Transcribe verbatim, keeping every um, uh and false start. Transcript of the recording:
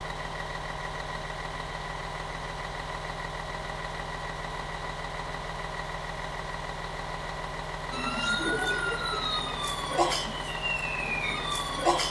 (no speech)